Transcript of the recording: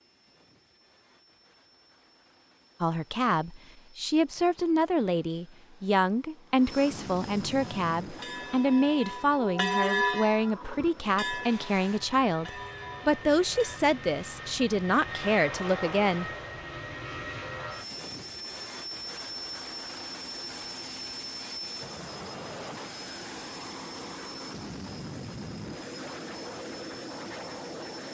Call her cab, she observed another lady, young and graceful, enter a cab, and a maid following her wearing a pretty cap and carrying a child. But though she said this, she did not care to look again.